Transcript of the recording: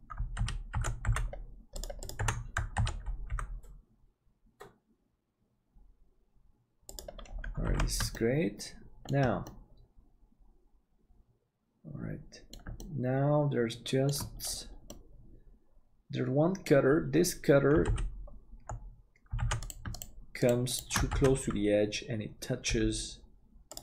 All right, this is great. Now, all right, now there's one cutter. This cutter comes too close to the edge and it touches